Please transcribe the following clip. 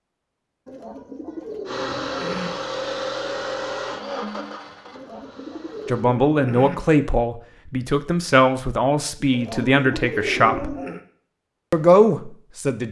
Joe Bumble and Noah Claypole betook themselves with all speed to the undertaker's shop. "Go," said the